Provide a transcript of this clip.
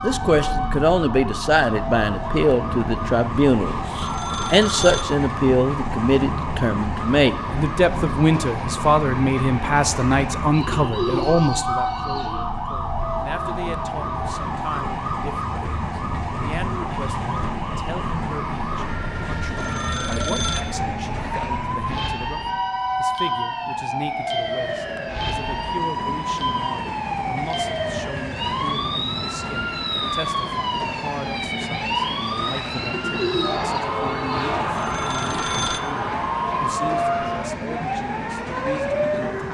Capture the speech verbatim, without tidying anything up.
This question could only be decided by an appeal to the tribunals, and such an appeal the committee determined to make. In the depth of winter, his father had made him pass the nights uncovered and almost without clothing. And after they had talked for some time on different things, Leander requested her to tell him her age and country, by what accident she fell into the hands of the ruffian. His figure, which is naked to the waist, was of a pure Venetian model, the muscles showing clearly beneath the skin, testifying to hard exercise and the life of activity of such a holy man who seems to possess all the genius that leads to